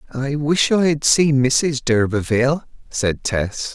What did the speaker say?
"I wish I had seen Mrs. d'Urberville," said Tess.